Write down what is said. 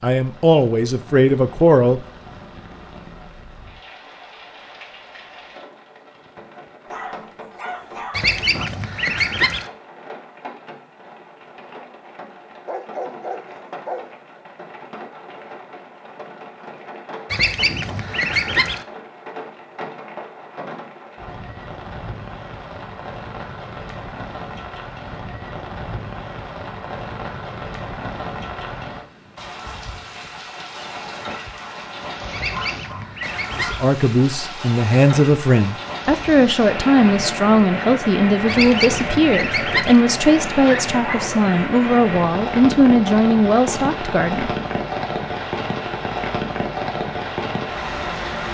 I am always afraid of a quarrel. Arquebus in the hands of a friend. After a short time, the strong and healthy individual disappeared, and was chased by its track of slime over a wall into an adjoining well-stocked garden.